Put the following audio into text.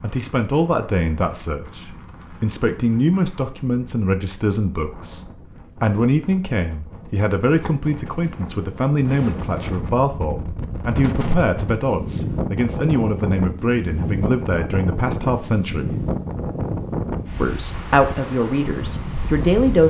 and he spent all that day in that search, inspecting numerous documents and registers and books, and when evening came, he had a very complete acquaintance with the family nomenclature of Barthorpe, and he was prepared to bet odds against anyone of the name of Braden having lived there during the past half-century. Out of your readers, your daily dose